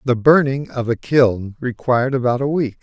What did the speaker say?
The burning of a kiln required about a week.